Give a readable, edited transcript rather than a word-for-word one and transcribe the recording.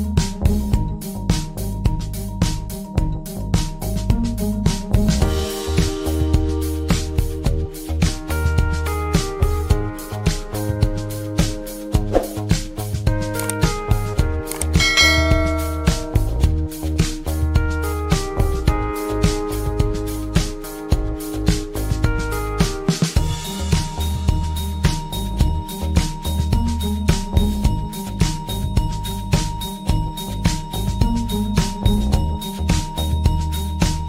(no speech)